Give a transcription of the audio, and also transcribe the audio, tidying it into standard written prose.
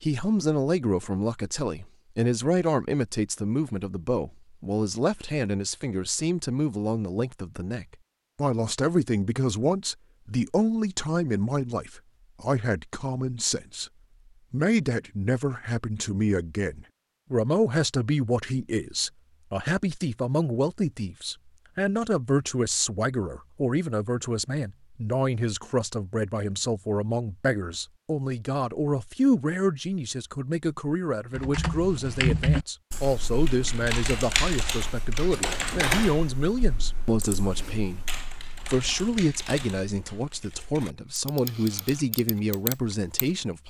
He hums an allegro from Locatelli, and his right arm imitates the movement of the bow, while his left hand and his fingers seem to move along the length of the neck. I lost everything because once, the only time in my life, I had common sense. May that never happen to me again. Rameau has to be what he is, a happy thief among wealthy thieves, and not a virtuous swaggerer or even a virtuous man, gnawing his crust of bread by himself or among beggars. Only God or a few rare geniuses could make a career out of it which grows as they advance. Also, this man is of the highest respectability, and he owns millions. Almost as much pain. For surely it's agonizing to watch the torment of someone who is busy giving me a representation of